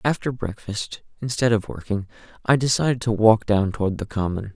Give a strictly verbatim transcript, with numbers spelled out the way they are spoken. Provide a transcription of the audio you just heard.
After breakfast, instead of working, I decided to walk down toward the common.